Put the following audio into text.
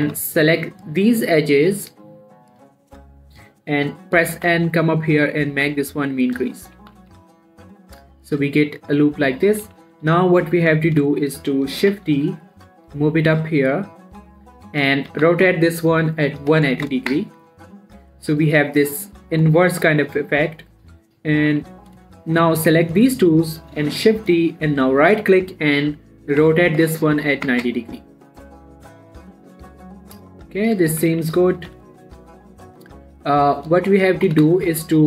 select these edges and press N, come up here and make this one mean crease. So we get a loop like this. Now what we have to do is to Shift D, move it up here and rotate this one at 180 degree. So we have this inverse kind of effect. And now select these tools and Shift D, and now right click and rotate this one at 90 degree. Okay, this seems good. What we have to do is to